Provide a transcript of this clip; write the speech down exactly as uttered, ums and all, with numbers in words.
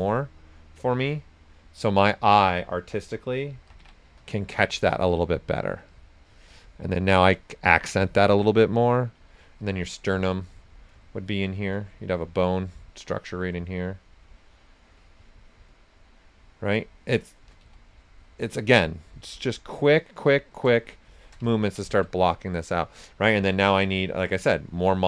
more for me, so my eye artistically can catch that a little bit better. And then now I accent that a little bit more, and then your sternum would be in here. You'd have a bone structure right in here, right? It's it's again, it's just quick quick quick movements to start blocking this out, right? And then now I need, like I said, more